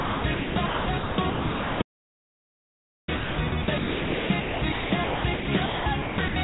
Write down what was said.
(no speech)